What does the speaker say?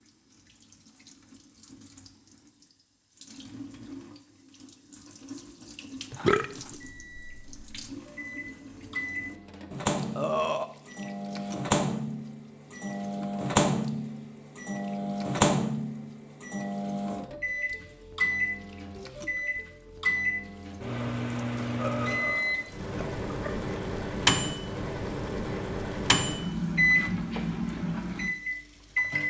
Oh.